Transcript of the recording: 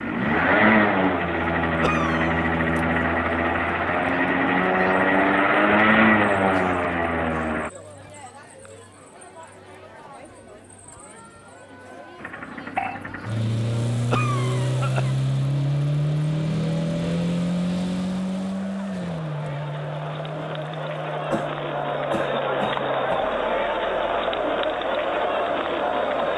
(no speech)